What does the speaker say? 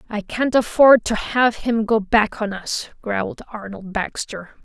"I can't afford to have him go back on us," growled Arnold Baxter.